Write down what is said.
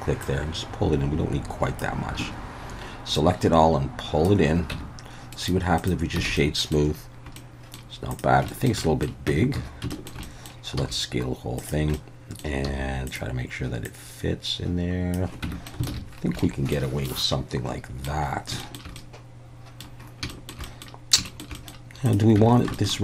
thick there, and just pull it in. We don't need quite that much. Select it all and pull it in. See what happens if we just shade smooth. It's not bad. I think it's a little bit big, so let's scale the whole thing and try to make sure that it fits in there. I think we can get away with something like that. Now, do we want this